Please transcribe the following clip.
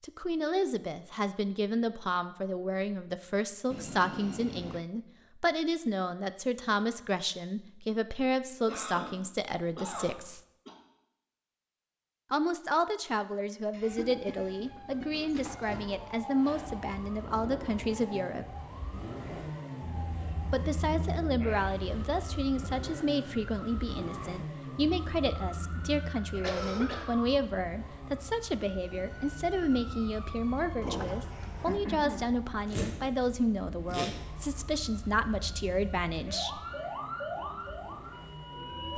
to Queen Elizabeth has been given the palm for the wearing of the first silk stockings in England, but it is known that Sir Thomas Gresham gave a pair of silk stockings to Edward VI. Almost all the travelers who have visited Italy agree in describing it as the most abandoned of all the countries of Europe. But besides the illiberality of thus treating such as may frequently be innocent, you may credit us, dear countrywomen, when we aver that such a behavior, instead of making you appear more virtuous, only draws down upon you, by those who know the world, suspicions not much to your advantage.